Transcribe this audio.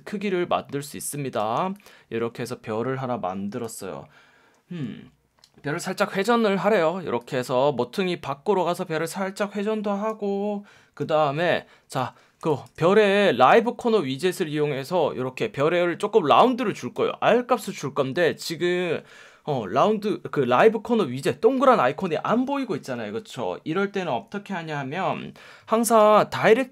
크기를 만들 수 있습니다. 이렇게 해서 별을 하나 만들었어요. 별을 살짝 회전을 하래요. 이렇게 해서 모퉁이 밖으로 가서 별을 살짝 회전도 하고, 그 다음에 자, 그 별의 라이브 코너 위젯을 이용해서 이렇게 별을 조금 라운드를 줄 거예요. R값을 줄 건데 지금 라운드 그 라이브 코너 위젯 동그란 아이콘이 안 보이고 있잖아요. 그렇죠? 이럴 때는 어떻게 하냐 하면 항상 다이렉트